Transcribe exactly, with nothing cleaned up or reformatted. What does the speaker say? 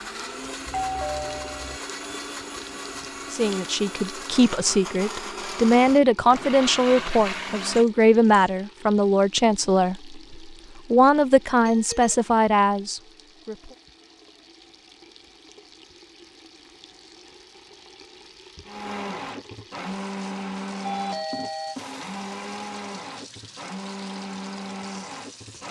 Seeing that she could keep a secret, demanded a confidential report of so grave a matter from the Lord Chancellor, one of the kind specified as report.